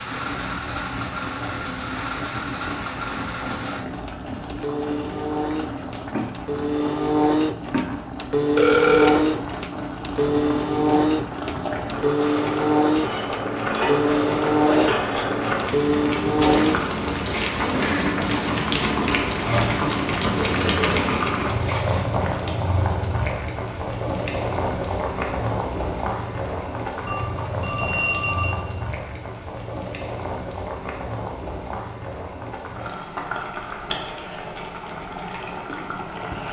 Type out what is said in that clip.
(no speech)